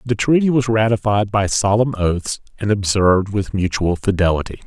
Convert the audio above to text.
The treaty was ratified by solemn oaths and observed with mutual fidelity.